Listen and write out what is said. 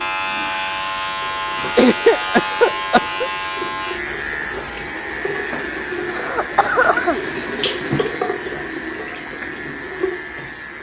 (no speech)